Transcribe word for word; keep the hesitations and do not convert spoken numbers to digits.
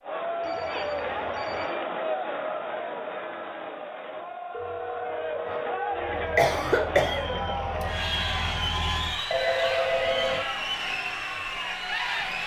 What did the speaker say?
(no speech)